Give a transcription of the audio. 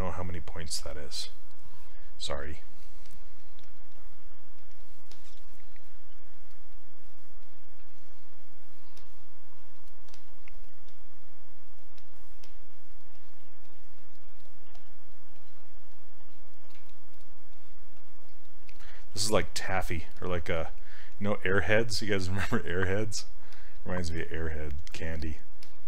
I don't know how many points that is. Sorry. This is like taffy, or like you know, Airheads. You guys remember Airheads? Reminds me of Airhead candy.